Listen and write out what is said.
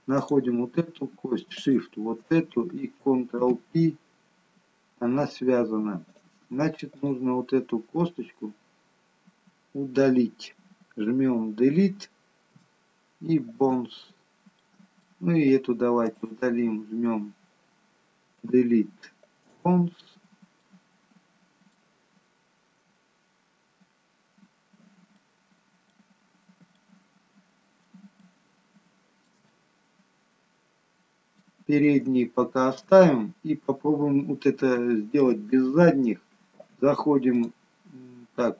находим вот эту кость, Shift вот эту и Ctrl-P, она связана. Значит, нужно вот эту косточку удалить. Жмем Delete и Bones. Ну и эту давайте удалим, жмем Delete Bones. Передние пока оставим и попробуем вот это сделать без задних. Заходим так,